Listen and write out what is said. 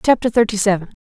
Chapter 37.